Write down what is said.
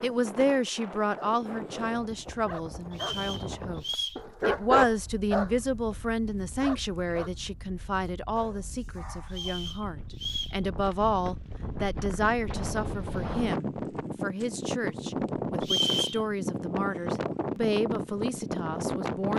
It was there she brought all her childish troubles and her childish hopes. It was to the invisible friend in the sanctuary that she confided all the secrets of her young heart, and above all, that desire to suffer for him, for his church, with which the stories of the martyrs. Babe of Felicitas was born